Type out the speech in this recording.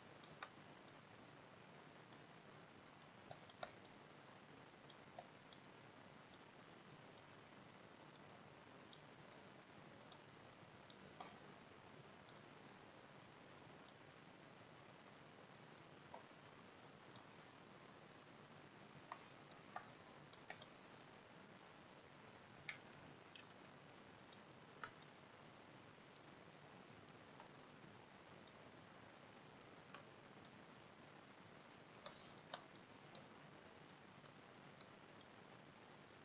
(no speech)